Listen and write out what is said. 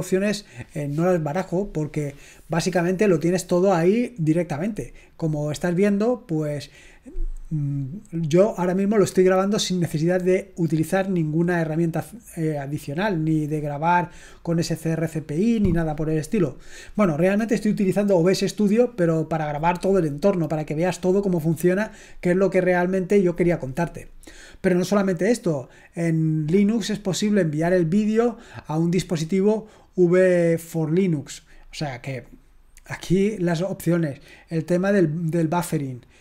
opciones no las barajo porque básicamente lo tienes todo ahí directamente. Como estás viendo, pues yo ahora mismo lo estoy grabando sin necesidad de utilizar ninguna herramienta adicional, ni de grabar con SCR CPI, ni nada por el estilo. Bueno, realmente estoy utilizando OBS Studio, pero para grabar todo el entorno, para que veas todo cómo funciona, que es lo que realmente yo quería contarte. Pero no solamente esto, en Linux es posible enviar el vídeo a un dispositivo V4Linux. O sea que aquí las opciones, el tema del buffering,